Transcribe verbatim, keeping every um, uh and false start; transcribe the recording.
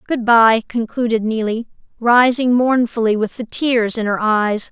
Goodbye, concluded Neely, rising mournfully with the tears in her eyes.